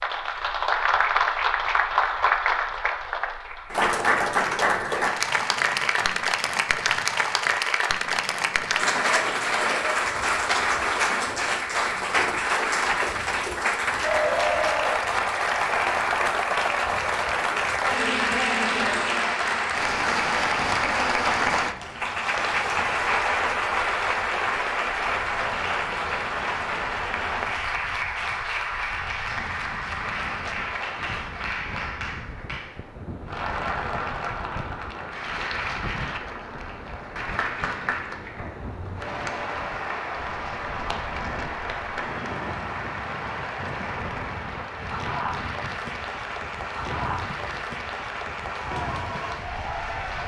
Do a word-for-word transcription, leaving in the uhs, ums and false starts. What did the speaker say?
(no speech)